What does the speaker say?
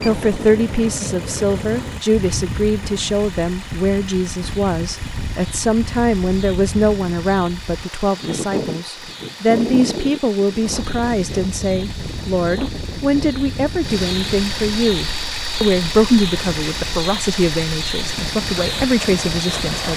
So for 30 pieces of silver, Judas agreed to show them where Jesus was, at some time when there was no one around but the 12 disciples. Then these people will be surprised and say, "Lord, when did we ever do anything for you?" We have broken through the cover with the ferocity of their natures and swept away every trace of resistance by